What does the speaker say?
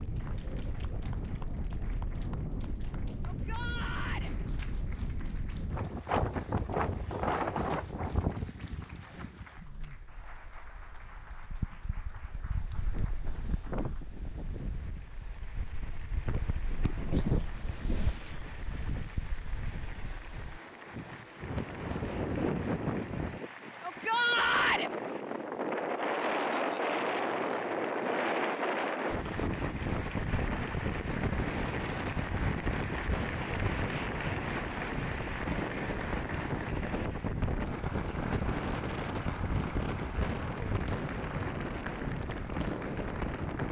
(no speech)